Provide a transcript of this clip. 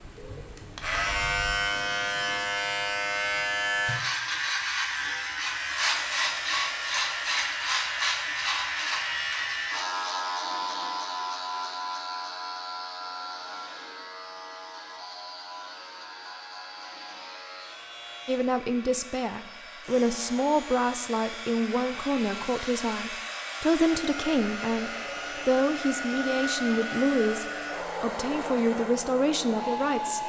Even up in despair, when a small brass light in one corner caught his eye, tell them to the king, and, through his mediation with Louis, obtain for you the restoration of your rights.